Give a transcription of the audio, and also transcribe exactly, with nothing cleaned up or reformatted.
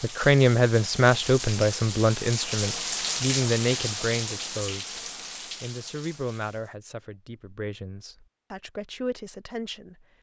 The cranium had been smashed open by some blunt instrument, leaving the naked brains exposed, and the cerebral matter had suffered deep abrasions. Such gratuitous attention